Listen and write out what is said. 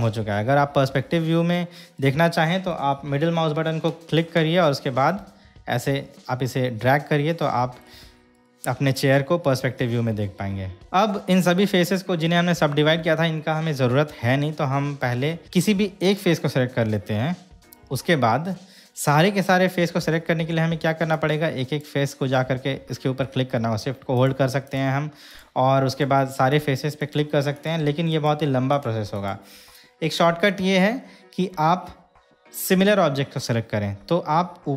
हो चुका है। अगर आप पर्सपेक्टिव व्यू में देखना चाहें तो आप मिडिल माउस बटन को क्लिक करिए और उसके बाद ऐसे आप इसे ड्रैग करिए तो आप अपने चेयर को पर्सपेक्टिव व्यू में देख पाएंगे। अब इन सभी फेसेस को जिन्हें हमने सब डिवाइड किया था इनका हमें ज़रूरत है नहीं, तो हम पहले किसी भी एक फेस को सेलेक्ट कर लेते हैं। उसके बाद सारे के सारे फेस को सेलेक्ट करने के लिए हमें क्या करना पड़ेगा, एक एक फेस को जा करके इसके ऊपर क्लिक करना होगा। शिफ्ट को होल्ड कर सकते हैं हम और उसके बाद सारे फेसेस पे क्लिक कर सकते हैं, लेकिन ये बहुत ही लंबा प्रोसेस होगा। एक शॉर्टकट ये है कि आप सिमिलर ऑब्जेक्ट को सेलेक्ट करें, तो आप